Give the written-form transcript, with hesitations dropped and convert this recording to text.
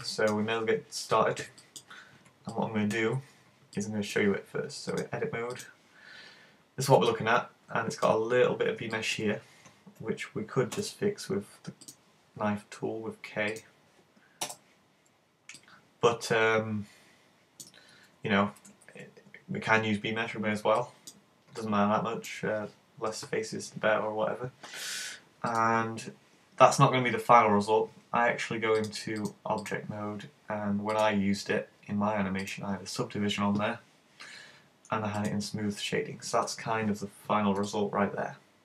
So we may as well get started. And what I'm going to do is I'm going to show you it first. So in edit mode, this is what we're looking at, and it's got a little bit of B-mesh here, which we could just fix with the knife tool with K. But you know, we can use B-mesh, we may as well. It doesn't matter that much. Less faces the better, or whatever. And that's not going to be the final result. I actually go into object mode, and when I used it in my animation, I had a subdivision on there, and I had it in smooth shading. So that's kind of the final result right there.